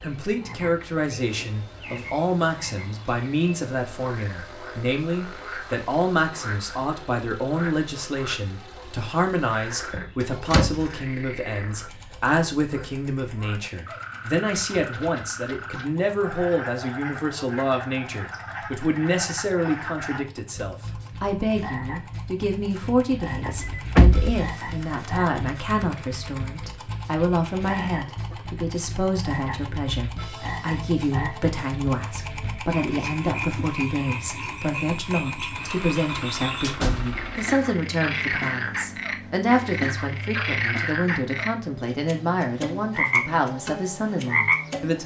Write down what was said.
Complete characterization of all maxims by means of that formula, namely, that all maxims ought by their own legislation to harmonize with a possible kingdom of ends as with a kingdom of nature. Then I see at once that it could never hold as a universal law of nature, which would necessarily contradict itself. I beg you to give me 40 days, and if in that time I cannot restore it, I will offer my head to be disposed of at your pleasure. I give you the time you ask, but at the end of the 40 days, forget not to present yourself before me. The Sultan returned to the palace, and after this went frequently to the window to contemplate and admire the wonderful palace of his son-in-law.